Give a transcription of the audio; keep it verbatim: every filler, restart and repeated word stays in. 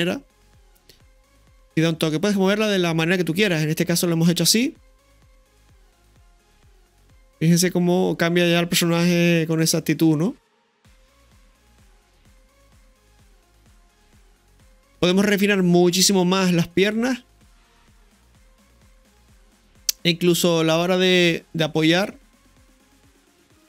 manera. Y da un toque. Puedes moverla de la manera que tú quieras. En este caso lo hemos hecho así. Fíjense cómo cambia ya el personaje con esa actitud, ¿no? Podemos refinar muchísimo más las piernas. E incluso a la hora de, de apoyar.